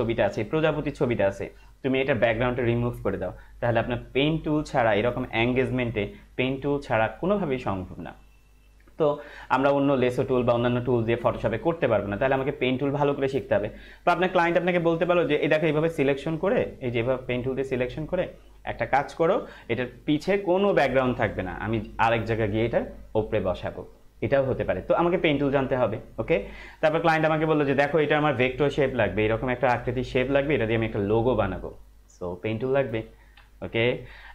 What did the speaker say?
ছবিটা আছে, প্রজাপতি ছবিটা আছে, তুমি এটা ব্যাকগ্রাউন্ডে রিমুভ করে দাও, তাহলে আপনার পেন টুল ছাড়া এরকম এঙ্গেজমেন্টে পেন টুল ছাড়া কোনোভাবেই সম্ভব না। তো আমরা অন্য লেসো টুল বা অন্যান্য টুল দিয়ে ফটোশপে করতে পারবো না, তাহলে আমাকে পেন টুল ভালো করে শিখতে হবে। বা আপনার ক্লায়েন্ট আপনাকে বলতে পারো যে এই দেখো এইভাবে সিলেকশন করে, এই যেভাবে পেন টুল দিয়ে সিলেকশন করে একটা কাজ করো, এটার পিছে কোনো ব্যাকগ্রাউন্ড থাকবে না, আমি আরেক জায়গায় গিয়ে এটা ওপরে বসাবো, এটাও হতে পারে। তো আমাকে পেন টুল জানতে হবে। ওকে, তারপর ক্লায়েন্ট আমাকে বললো যে দেখো এটা আমার ভেক্টর শেপ লাগবে, এরকম একটা আকৃতির শেপ লাগবে, এটা দিয়ে আমি একটা লোগো বানাবো, সো পেন টুল লাগবে। ওকে,